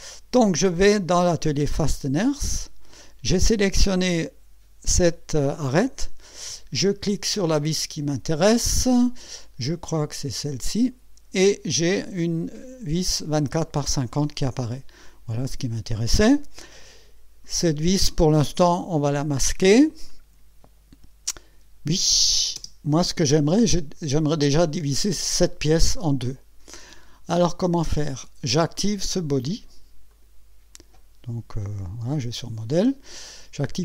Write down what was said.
Donc je vais dans l'atelier Fasteners, j'ai sélectionné cette arête, je clique sur la vis qui m'intéresse, je crois que c'est celle-ci, et j'ai une vis 24 par 50 qui apparaît. Voilà ce qui m'intéressait. Cette vis, pour l'instant, on va la masquer. Oui, moi ce que j'aimerais déjà diviser cette pièce en deux. Alors comment faire? J'active ce body. Donc voilà, je vais sur modèle. J'active